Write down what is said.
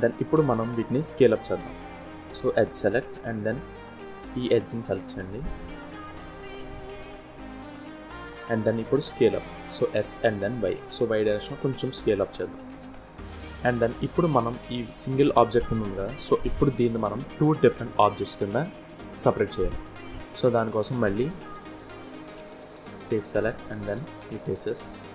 Then ఇప్పుడు మనం వీటిని స్కేల్ అప్ చేద్దాం. So edge select and then ఈ ఎడ్జ్ని సెలెక్ట్ చేయండి అండ్ దెన్ ఇప్పుడు scale up. So yes and then why. So why direction కొంచెం స్కేల్ అప్ చేద్దాం. అండ్ దెన్ ఇప్పుడు మనం ఈ సింగిల్ ఆబ్జెక్ట్ ఉంది కదా, సో ఇప్పుడు దీన్ని మనం 2 డిఫరెంట్ ఆబ్జెక్ట్స్ కింద సపరేట్ చేయాలి. సో దానికోసం మళ్ళీ ఫేస్ సెలెక్ట్ అండ్ దెన్ ఈ ఫేసెస్